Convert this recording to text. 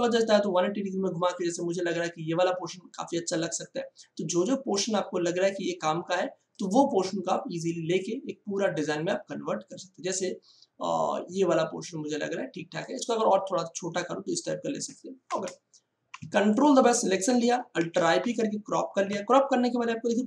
जाता है तो 180 डिग्री में घुमा के जैसे मुझे लग रहा है कि ये वाला पोर्शन काफी अच्छा लग सकता है। तो जो पोर्शन आपको लग रहा है कि ये काम का है तो वो पोर्शन को आप इजीली लेके एक पूरा डिजाइन में आप कन्वर्ट कर सकते हैं। जैसे ये वाला पोर्शन मुझे लग रहा है ठीक ठाक है, इसको अगर और थोड़ा छोटा करो तो इस टाइप का ले सकते हैं। ओके, कंट्रोल दबा सिलेक्शन लिया, अल्टर आई पी करके क्रॉप कर लिया। क्रॉप करने के बाद आपको देखिए